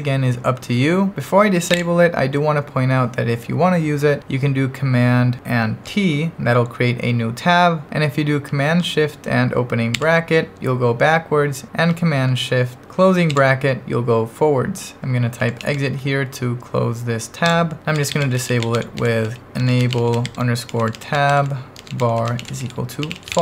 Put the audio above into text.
again is up to you. Before I disable it, I do want to point out that if you want to use it, you can do Command and T, and that'll create a new tab. And if you do Command Shift and opening bracket, you'll go backwards, and Command Shift closing bracket, you'll go forwards. I'm going to type exit here to close this tab. I'm just going to disable it with enable_tab bar is equal to false.